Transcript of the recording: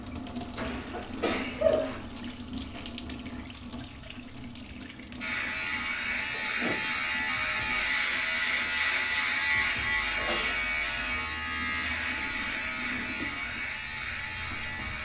(no speech)